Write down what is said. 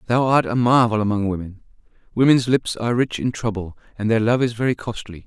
Thou art a marvel among women. Women's lips are rich in trouble, and their love is very costly.